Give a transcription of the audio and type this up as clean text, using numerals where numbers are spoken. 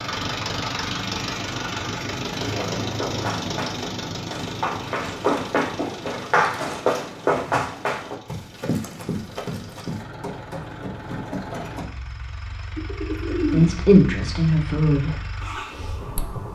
It's interesting, her food.